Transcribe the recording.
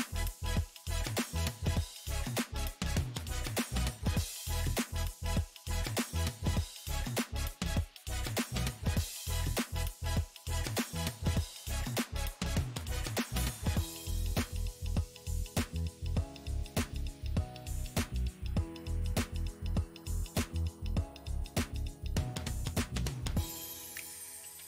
(no speech)